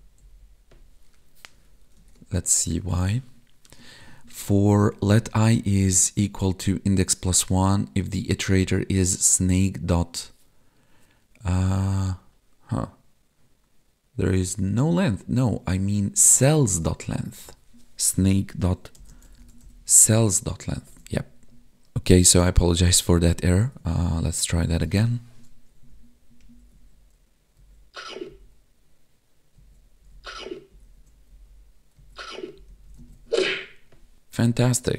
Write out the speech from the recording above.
Let's see why. For let I is equal to index plus 1 if the iterator is snake dot there is no length. No, I mean cells dot length. Snake dot cells dot length. Yep. Okay, so I apologize for that error. Let's try that again. Fantastic.